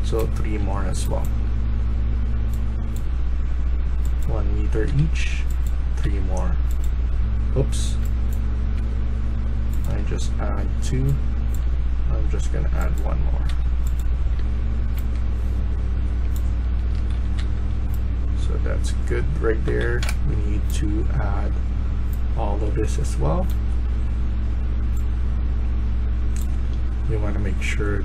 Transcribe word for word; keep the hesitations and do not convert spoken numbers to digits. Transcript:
So three more as well. One meter each, three more. Oops. I just add two. I'm just gonna add one more. So that's good right there. We need to add all of this as well. We want to make sure